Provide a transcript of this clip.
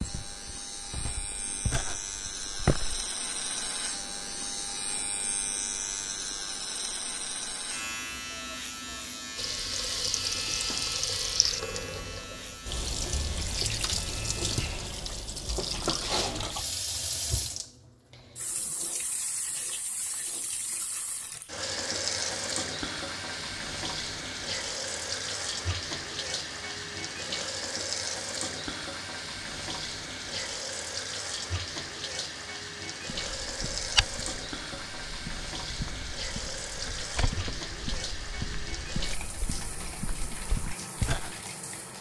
(no speech)